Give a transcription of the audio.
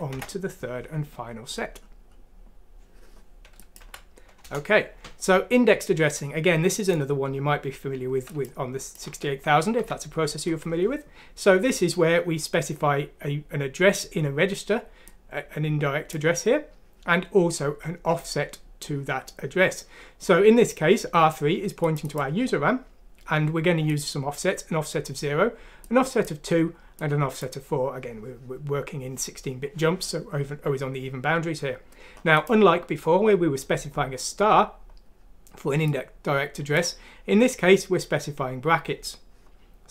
on to the third and final set. Okay, so indexed addressing. Again, this is another one you might be familiar with on the 68000 if that's a processor you're familiar with. So this is where we specify an address in a register, an indirect address here, and also an offset to that address. So in this case, R3 is pointing to our user RAM, and we're going to use some offsets, an offset of 0, an offset of 2, and an offset of 4. Again, we're working in 16-bit jumps, so always on the even boundaries here. Now, unlike before where we were specifying a star for an indirect address, in this case we're specifying brackets.